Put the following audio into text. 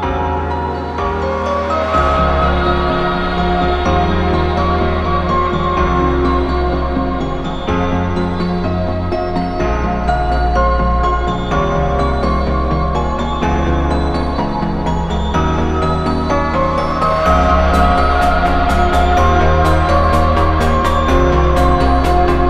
(no speech)